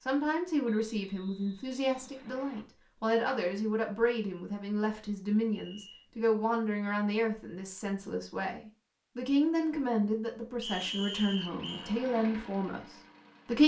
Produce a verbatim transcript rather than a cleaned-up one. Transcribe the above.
Sometimes he would receive him with enthusiastic delight, while at others he would upbraid him with having left his dominions to go wandering around the earth in this senseless way. The king then commanded that the procession return home, tail end foremost.